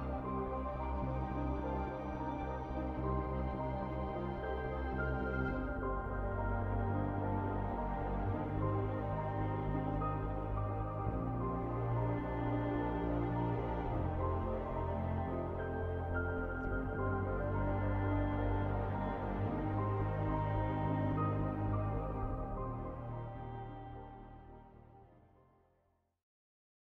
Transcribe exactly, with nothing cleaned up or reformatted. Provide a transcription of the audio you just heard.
(no speech)